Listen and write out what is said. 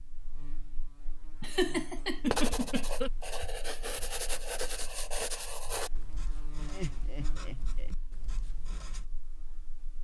(no speech)